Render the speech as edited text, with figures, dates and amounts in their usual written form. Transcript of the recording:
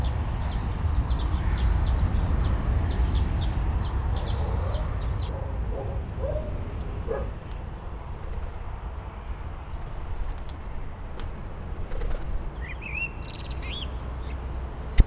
(no speech)